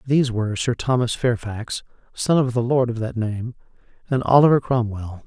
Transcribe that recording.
These were Sir Thomas Fairfax, son of the lord of that name, and Oliver Cromwell.